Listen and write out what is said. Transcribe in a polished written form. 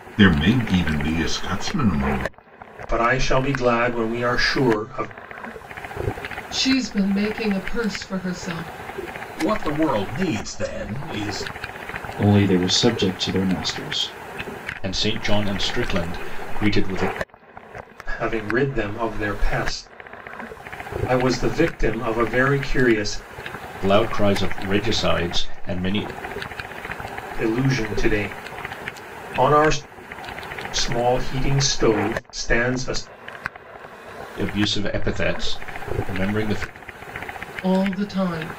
There may even be a Scotsman among them. But I shall be glad when we are sure of... She's been making a purse for herself. What the world needs, then, is... Only they were subject to their masters. And St. John and Strickland greeted with it. Having rid them of their pest, I was the victim of a very curious... Loud cries of regicides and many... illusion today. On our small heating stove stands a... abusive epithets, remembering the... all the time.